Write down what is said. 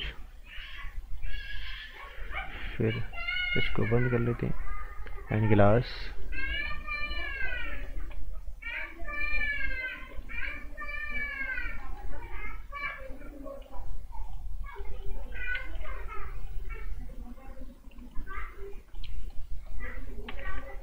फिर इसको बंद कर लेते हैं एंड ग्लास